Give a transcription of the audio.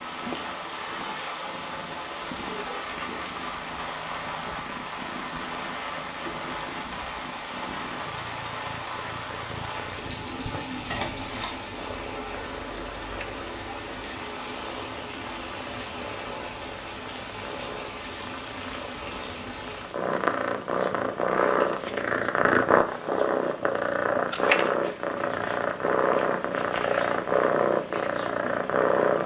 (no speech)